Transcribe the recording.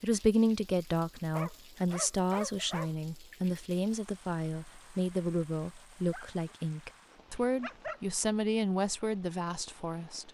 It was beginning to get dark now, and the stars were shining, and the flames of the fire made the river look like ink. Northward, Yosemite, and westward the vast forest.